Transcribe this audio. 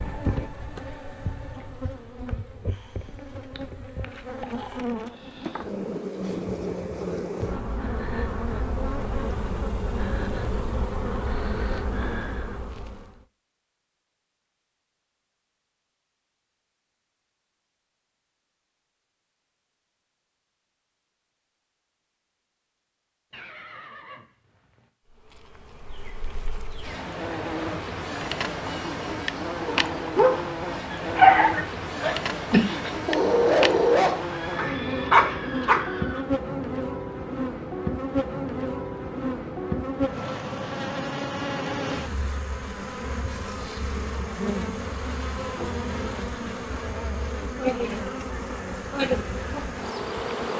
Aduh.